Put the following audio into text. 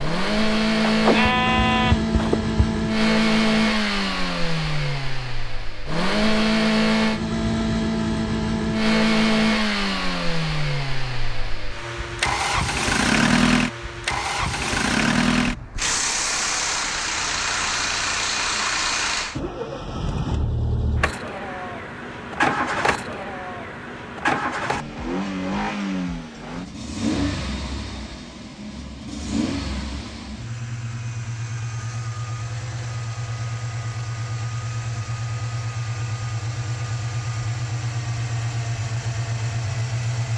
(no speech)